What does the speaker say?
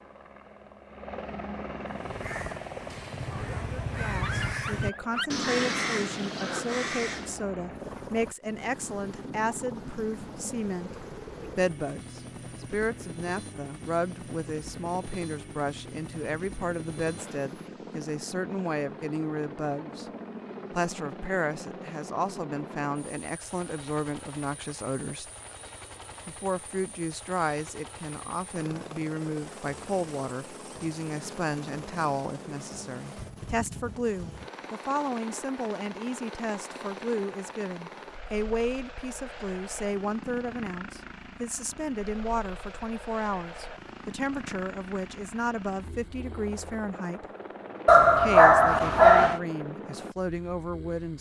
With a concentrated solution of silicate of soda makes an excellent acid-proof cement. Bed bugs. Spirits of naphtha rubbed with a small painter's brush into every part of the bedstead is a certain way of getting rid of bugs. Plaster of Paris has also been found an excellent absorbent of noxious odors. Before fruit juice dries, it can often be removed by cold water, using a sponge and towel if necessary. Test for glue. The following simple and easy test for glue is given. A weighed piece of glue, say 1/3 of an ounce, is suspended in water for 24 hours, the temperature of which is not above 50 degrees Fahrenheit. Haze, like a fairy dream, is floating over wood and